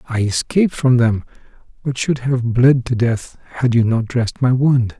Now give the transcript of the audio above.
I escaped from them, but should have bled to death had you not dressed my wound.